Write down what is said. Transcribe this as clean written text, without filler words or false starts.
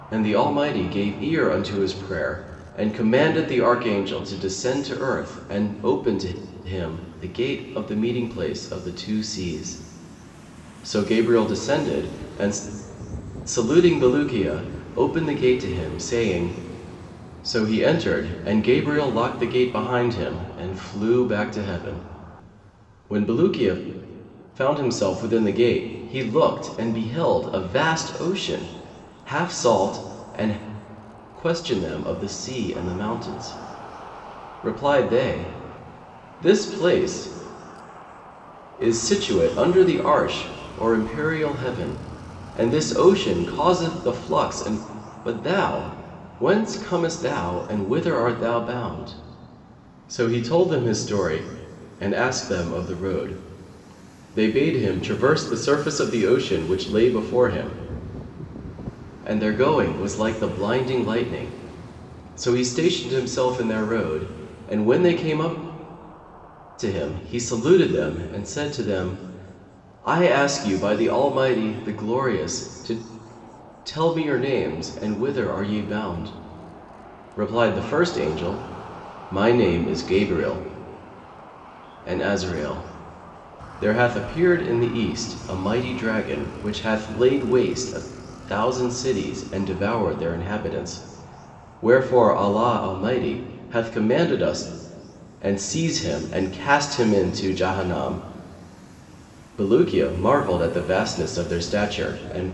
And the Almighty gave ear unto his prayer, and commanded the archangel to descend to earth, and open to him the gate of the meeting place of the 2 seas. So Gabriel descended, and saluting Beleucia, opened the gate to him, saying, So he entered, and Gabriel locked the gate behind him, and flew back to heaven. When Beleucia found himself within the gate, he looked, and beheld a vast ocean, half salt, and questioned them of the sea and the mountains. Replied they, This place is situate under the arch, or imperial heaven, and this ocean causeth the flux, but thou, whence comest thou, and whither art thou bound? So he told them his story, and asked them of the road. They bade him traverse the surface of the ocean which lay before him, and their going was like the blinding lightning. So he stationed himself in their road, and when they came up to him, he saluted them, and said to them, I ask you by the Almighty, the Glorious, to tell me your names, and whither are ye bound? Replied the first angel, My name is Gabriel. And Azrael, There hath appeared in the east a mighty dragon, which hath laid waste 1,000 cities, and devoured their inhabitants. Wherefore Allah Almighty hath commanded us, and seize him, and cast him into Jahannam. Beleucia marveled at the vastness of their stature, and